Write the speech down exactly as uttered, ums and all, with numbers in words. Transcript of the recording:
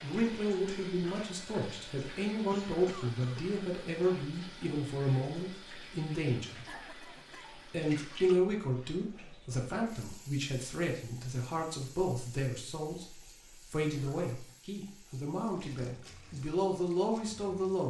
Ripley would have been much astonished had anyone told her that Dear had ever been, even for a moment, in danger. And in a week or two, the phantom, which had threatened the hearts of both their souls, faded away. He, the mountebank, below the lowest of the low,